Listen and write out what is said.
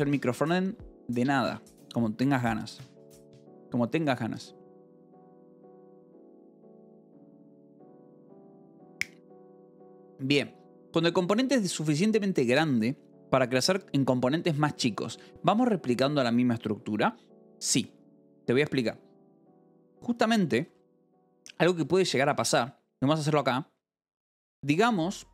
hacer microfrontend de nada. Como tengas ganas. Como tengas ganas. Bien. Cuando el componente es suficientemente grande para crecer en componentes más chicos, ¿vamos replicando la misma estructura? Sí. Te voy a explicar. Justamente, algo que puede llegar a pasar, vamos a hacerlo acá. Digamos,